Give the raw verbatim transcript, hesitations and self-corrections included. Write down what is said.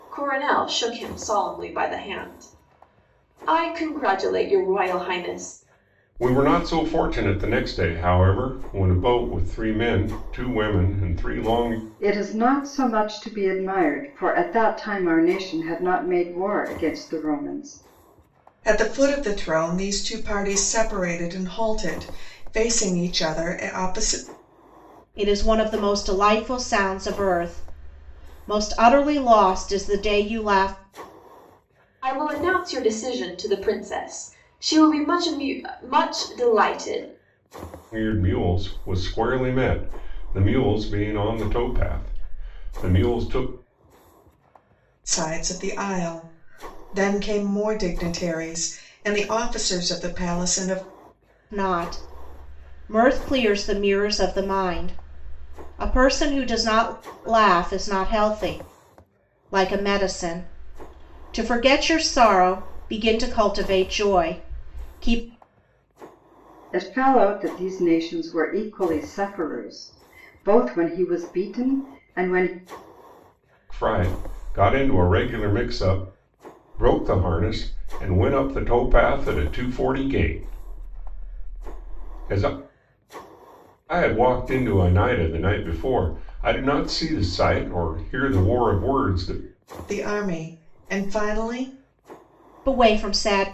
Coronel shook him solemnly by the hand. I congratulate your Royal Highness. We were not so fortunate the next day, however, when a boat with three men, two women, and three long... It is not so much to be admired, for at that time our nation had not made war against the Romans. At the foot of the throne, these two parties separated and halted, facing each other at opposite... It is one of the most delightful sounds of earth. Most utterly lost is the day you laugh. I will announce your decision to the princess. She will be much amu much delighted. Weird mules was squarely met, the mules being on the towpath. The mules took sides of the aisle. Then came more dignitaries, and the officers of the palace and of not. Mirth clears the mirrors of the mind. A person who does not laugh is not healthy, like a medicine. To forget your sorrow, begin to cultivate joy. Keep. It fell out that these nations were equally sufferers, both when he was beaten and when Fried got into a regular mix-up, broke the harness, and went up the towpath at a two forty gait. As I, I had walked into Oneida the night before, I did not see the sight or hear the war of words that the army, and finally, away from sad